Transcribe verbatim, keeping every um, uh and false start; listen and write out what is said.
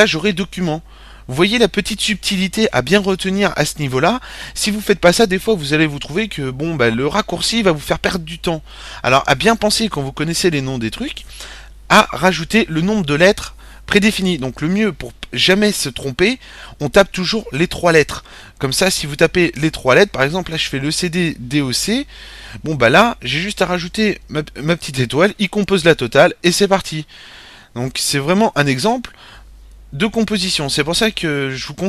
j'aurai document. Vous voyez la petite subtilité à bien retenir à ce niveau-là. Si vous faites pas ça, des fois vous allez vous trouver que bon, bah, le raccourci va vous faire perdre du temps. Alors à bien penser quand vous connaissez les noms des trucs, à rajouter le nombre de lettres prédéfini. Donc le mieux pour jamais se tromper, on tape toujours les trois lettres. Comme ça, si vous tapez les trois lettres, par exemple là je fais le C D D O C, bon bah là j'ai juste à rajouter ma, ma petite étoile, il compose la totale et c'est parti. Donc c'est vraiment un exemple de composition. C'est pour ça que je vous conseille